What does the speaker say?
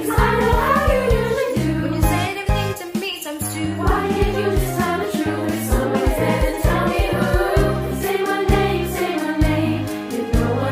(no speech)